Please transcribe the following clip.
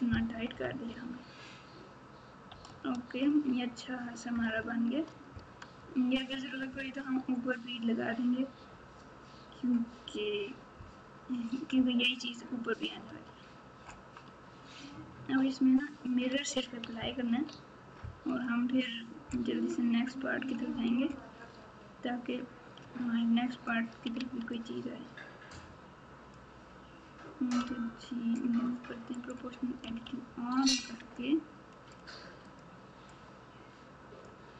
Tight कर दिया हमने। ओके, ये अच्छा सा हमारा बन गया। ये अगर ज़रूरत पड़ी तो हम ऊपर बीड लगा देंगे, क्योंकि यही चीज़ ऊपर भी आने वाली है। अब इसमें ना मिरर सिर्फ अप्लाई करना है और हम फिर जल्दी से नेक्स्ट पार्ट की तरफ जाएंगे ताकि हमारे नेक्स्ट पार्ट की तरफ भी कोई चीज़ आए। तो जी मूव करते हैं, प्रोपोर्शनल एडिटिंग ऑन करके